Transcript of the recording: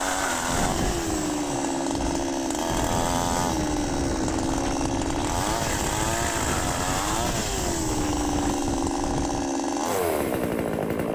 (no speech)